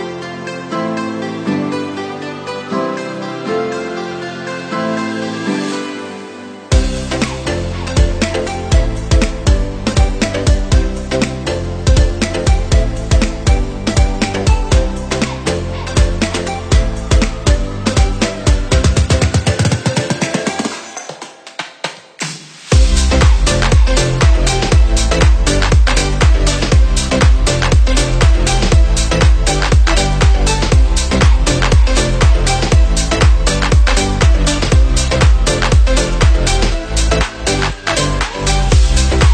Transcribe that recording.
(no speech)